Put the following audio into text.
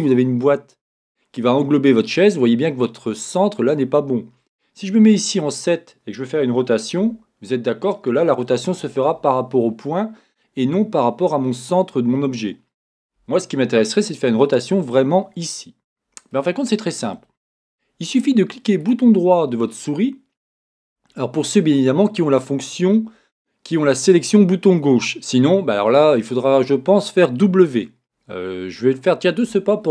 vous avez une boîte qui va englober votre chaise, vous voyez bien que votre centre là n'est pas bon. Si je me mets ici en 7 et que je veux faire une rotation, vous êtes d'accord que là la rotation se fera par rapport au point et non par rapport à mon centre de mon objet. Moi ce qui m'intéresserait c'est de faire une rotation vraiment ici. Mais en fin de compte c'est très simple. Il suffit de cliquer bouton droit de votre souris. Alors pour ceux bien évidemment qui ont la fonction, qui ont la sélection bouton gauche. Sinon, alors là il faudra je pense faire W. Je vais le faire de ce pas pour